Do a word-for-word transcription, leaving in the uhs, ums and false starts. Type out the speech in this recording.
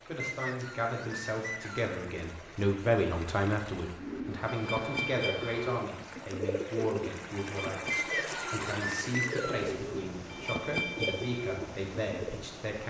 Philistine gathered himself together again no very long time afterward, and having gotten together a great army, they made war against the Israelites, and having seized the place between Shochoh and Azekah, they led each to their camp.